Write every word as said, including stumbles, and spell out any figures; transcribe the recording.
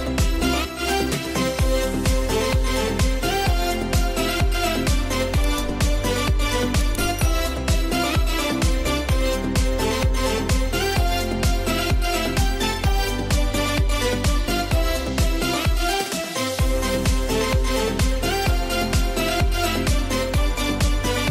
(no speech)